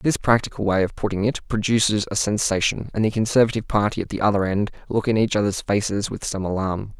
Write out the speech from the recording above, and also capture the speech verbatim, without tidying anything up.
This practical way of putting it produces a sensation, and the Conservative Party at the other end look in each other's faces with some alarm.